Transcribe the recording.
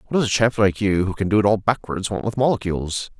What does a chap like you, who can do it all backwards, want with molecules?